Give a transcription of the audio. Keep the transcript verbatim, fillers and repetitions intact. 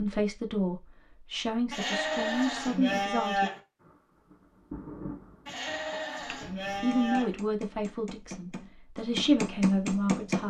and faced the door, showing such a strange sudden anxiety, even though it were the faithful Dixon, that a shiver came over Margaret's heart.